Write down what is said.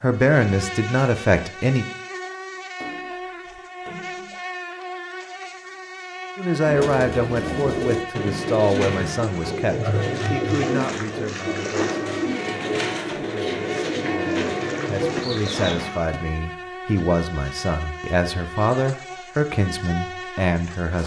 Her barrenness did not affect any. As soon as I arrived, I went forthwith to the stall where my son was kept. He could not return to the place. As fully satisfied me, he was my son, as her father, her kinsman, and her husband.